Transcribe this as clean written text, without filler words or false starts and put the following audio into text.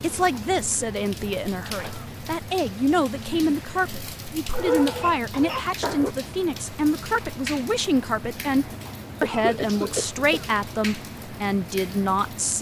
It's like this, said Anthea in a hurry. That egg, you know, that came in the carpet. You put it in the fire, and it hatched into the phoenix, and the carpet was a wishing carpet, and her head and looked straight at them and did not see.